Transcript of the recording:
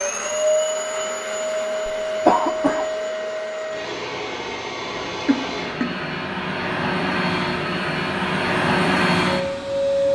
(no speech)